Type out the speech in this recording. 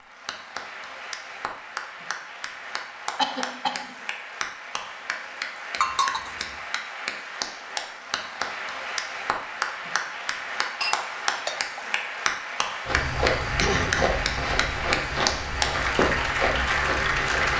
(no speech)